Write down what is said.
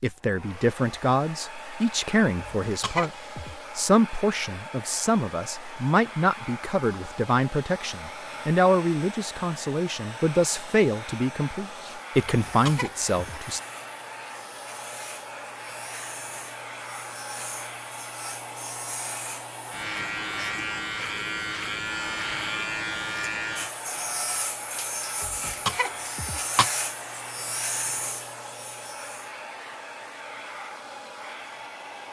If there be different gods, each caring for his part, some portion of some of us might not be covered with divine protection, and our religious consolation would thus fail to be complete. It confines itself to